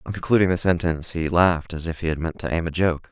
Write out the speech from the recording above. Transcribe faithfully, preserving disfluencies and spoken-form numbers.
On concluding the sentence, he laughed as if he had meant to aim a joke.